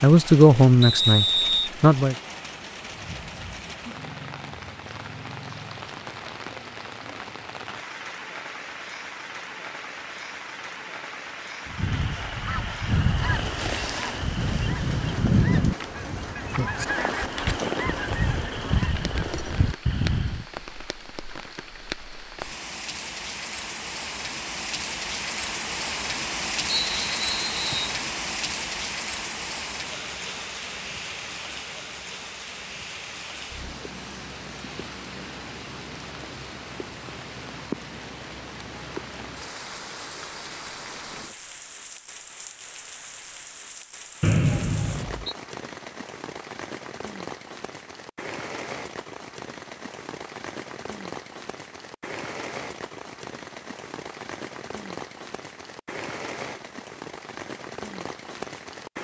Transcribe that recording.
I was to go home next night, not by...